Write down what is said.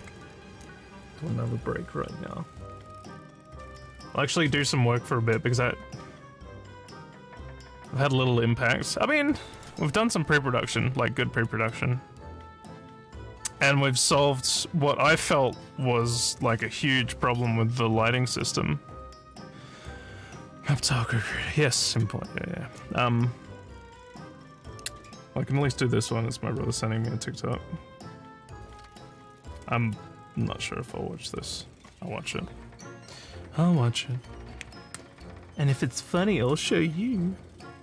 Don't have a break right now. I'll actually do some work for a bit because I've had a little impact. I mean, we've done some pre-production, like good pre-production. And we've solved what I felt was like a huge problem with the lighting system. Yes, simple, yeah. I can at least do this one. It's my brother sending me a TikTok. I'm not sure if I'll watch this. I'll watch it. I'll watch it. And if it's funny, I'll show you.